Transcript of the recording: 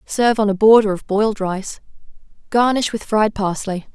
Serve on a border of boiled rice. Garnish with fried parsley.